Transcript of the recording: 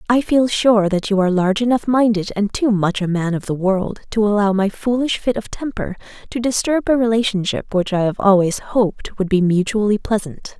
I feel sure that you are large enough minded and too much a man of the world to allow my foolish fit of temper to disturb a relationship which I have always hoped would be mutually pleasant.